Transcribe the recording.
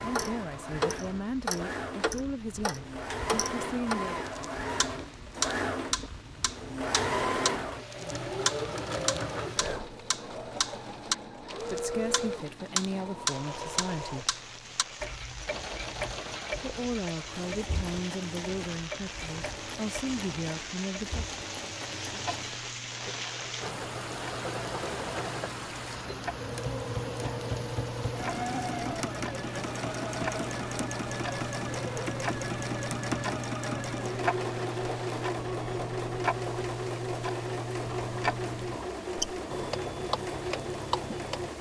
How dare I say that for a man to work the whole of his life after seeing the... but scarcely fit for any other form of society. For all our crowded towns and bewildering festivals, I'll soon give you the outcome of the book.